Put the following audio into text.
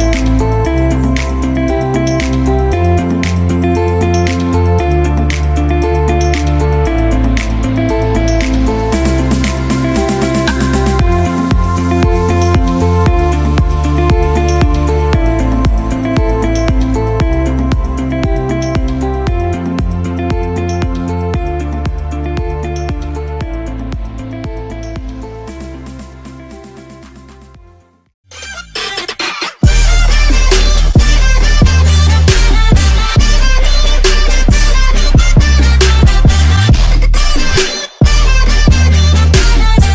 (no speech)